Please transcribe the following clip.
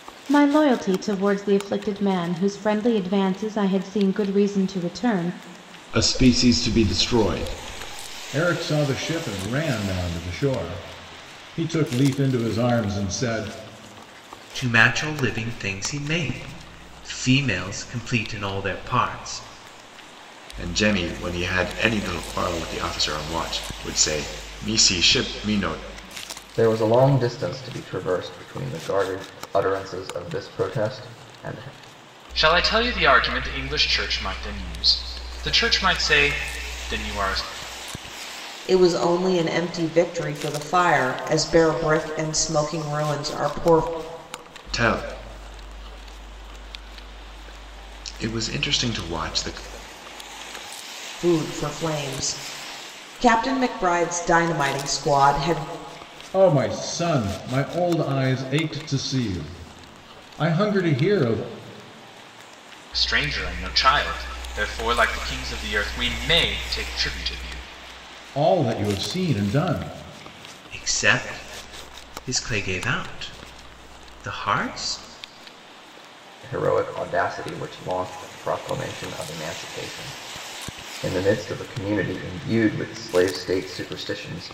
My loyalty towards the afflicted man, whose friendly advances I had seen good reason to return. A species to be destroyed. Eric saw the ship and ran down to the shore. He took Leif into his arms and said, "To match all living things he made, females complete in all their parts." And Jenny, when he had any little quarrel with the officer on watch, would say, "Me see ship, me note." There was a long distance to be traversed between the guarded utterances of this protest and him. Shall I tell you the argument the English Church might then use? The Church might say, "Then you are..." It was only an empty victory for the fire, as bare brick and smoking ruins are poor. Tell. It was interesting to watch the food for flames. Captain McBride's dynamiting squad had... Oh, my son, my old eyes ached to see you. I hunger to hear of... A stranger and no child, therefore, like the kings of the earth, we may take tribute of you. All that you have seen and done. Except his clay gave out. The hearts? Heroic audacity which launched the proclamation of emancipation. In the midst of a community imbued with slave state superstitions,